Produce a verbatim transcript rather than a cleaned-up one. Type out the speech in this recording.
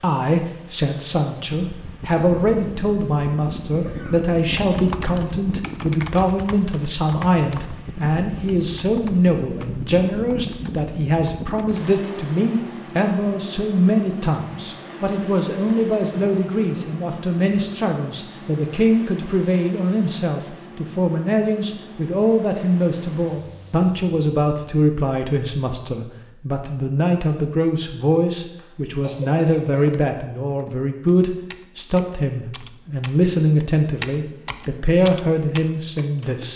"I," said Sancho, "have already told my master that I shall be content with the government of some island, and he is so noble and generous that he has promised it to me ever so many times; but it was only by slow degrees and after many struggles that the king could prevail on himself to form an alliance with all that he most abhorred." Sancho was about to reply to his master, but the Knight of the Grove's voice, which was neither very bad nor very good, stopped him, and listening attentively, the pair heard him sing this.